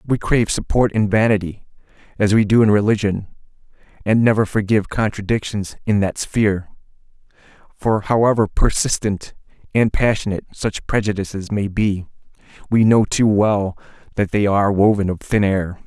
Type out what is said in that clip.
We crave support in vanity, as we do in religion, and never forgive contradictions in that sphere. For however persistent and passionate such prejudices may be, we know too well that they are woven of thin air.